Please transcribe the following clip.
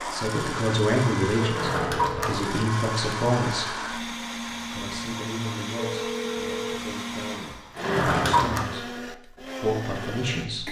So that the gods are angry with Egypt because of the influx of foreigners. And I see that even the gods, 4 by Phoenicians.